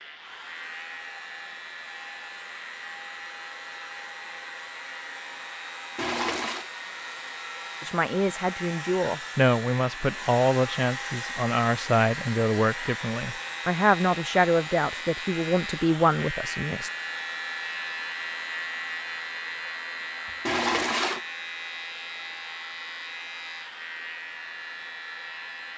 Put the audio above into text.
Which my ears had to endure. No, we must put all the chances on our side and go to work differently. I have not a shadow of doubt that he will want to be one with us in this.